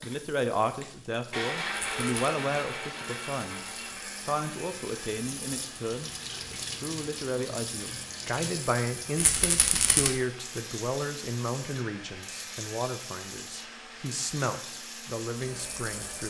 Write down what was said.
The literary artist therefore can be well aware of physical science, science also attaining in its turn its true literary ideal. Guided by an instinct peculiar to the dwellers in mountain regions and water finders, he smelt the living spring through